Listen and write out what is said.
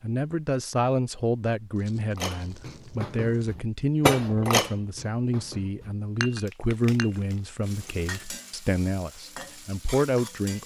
Never does silence hold that grim headland, but there is a continual murmur from the sounding sea and the leaves that quiver in the winds from the cave Stenellis, and poured out drink